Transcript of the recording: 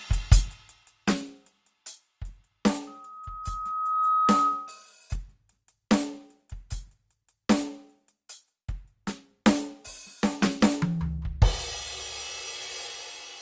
(no speech)